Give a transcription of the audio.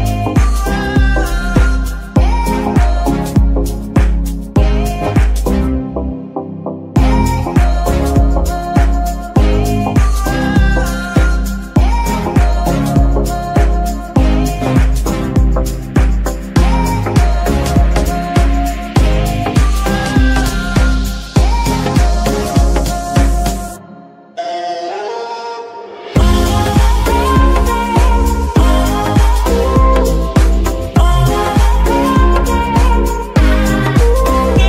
(no speech)